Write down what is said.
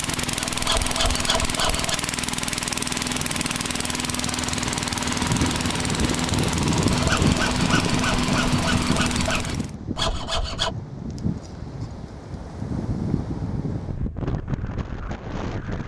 (no speech)